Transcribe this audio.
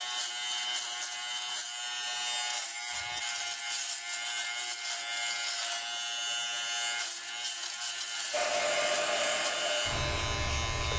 (no speech)